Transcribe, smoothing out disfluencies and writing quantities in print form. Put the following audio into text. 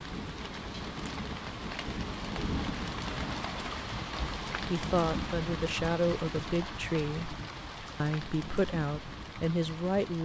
He thought under the shadow of a big tree, be put out, and his right